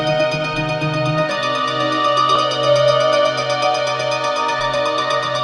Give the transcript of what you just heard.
(no speech)